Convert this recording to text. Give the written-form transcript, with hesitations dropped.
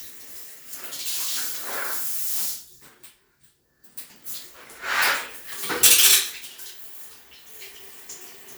(no speech)